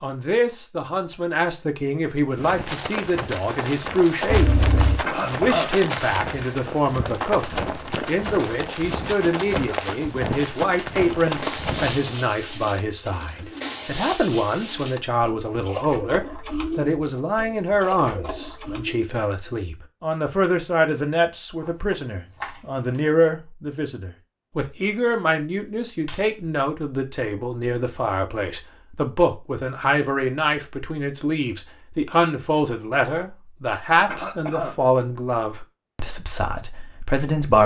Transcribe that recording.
On this, the huntsman asked the king if he would like to see the dog in his true shape, and wished him back into the form of the cook, into which he stood immediately with his white apron and his knife by his side. It happened once, when the child was a little older, that it was lying in her arms when she fell asleep. On the further side of the nets were the prisoner, on the nearer, the visitor. With eager minuteness you take note of the table near the fireplace, the book with an ivory knife between its leaves, the unfolded letter, the hat, and the fallen glove. To subside, President Barber